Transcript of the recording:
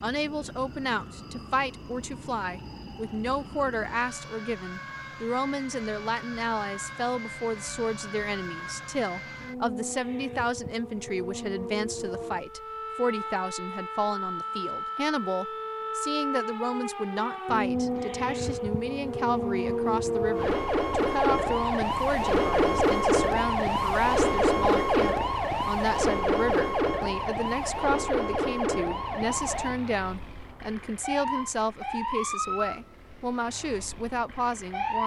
unable to open out, to fight, or to fly, with no quarter asked or given, the Romans and their Latin allies fell before the swords of their enemies, till, of the 70,000 infantry which had advanced to the fight, 40,000 had fallen on the field. Hannibal, seeing that the Romans would not fight, detached his Numidian cavalry across the river to cut off the Roman foraging parties and to surround and harass their smaller camp on that side of the river. At the next crossroad they came to, Nessus turned down and concealed himself a few paces away, while Malchus, without pausing,